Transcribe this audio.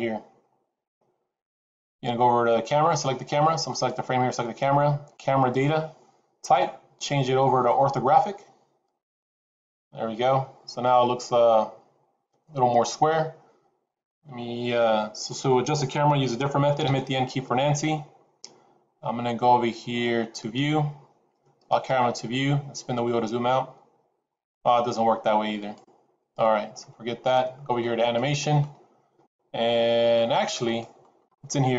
here. You're gonna go over to camera, select the camera, so I'm select the frame here, select the camera data type, change it over to orthographic. There we go. So now it looks a little more square. Let me so adjust the camera, use a different method, and hit the N key for Nancy. I'm gonna go over here to view, lock camera to view, and spin the wheel to zoom out. Oh, it doesn't work that way either. All right, so forget that. Go over here to animation, and actually, it's in here.